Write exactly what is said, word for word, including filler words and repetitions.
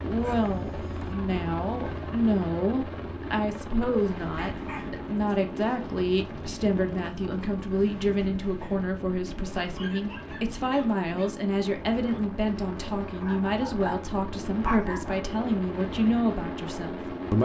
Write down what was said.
Well, now, no, I suppose not. Not exactly, stammered Matthew, uncomfortably driven into a corner for his precise meaning. It's five miles, and as you're evidently bent on talking, you might as well talk to some purpose by telling me what you know about yourself.